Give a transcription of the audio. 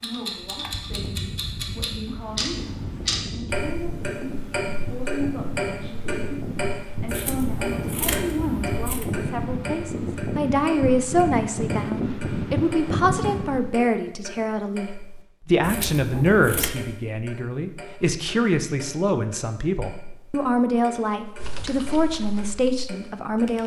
My diary is so nicely bound. It would be positive barbarity to tear out a leaf. The action of the nerves, he began eagerly, is curiously slow in some people. To Armadale's life, to the fortune and the station of Armadale